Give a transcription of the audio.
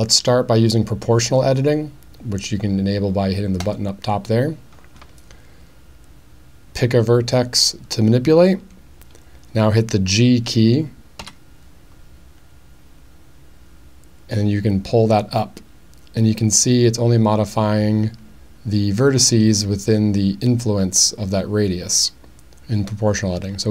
Let's start by using proportional editing, which you can enable by hitting the button up top there. Pick a vertex to manipulate. Now hit the G key, and then you can pull that up. And you can see it's only modifying the vertices within the influence of that radius in proportional editing. So